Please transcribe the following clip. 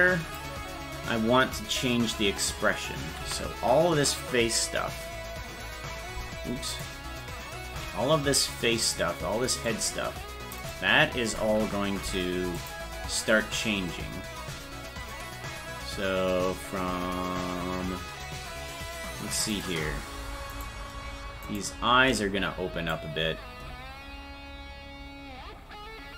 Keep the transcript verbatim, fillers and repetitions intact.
I want to change the expression. So all of this face stuff. Oops. All of this face stuff, all this head stuff, that is all going to start changing. So from, let's see here. These eyes are gonna open up a bit.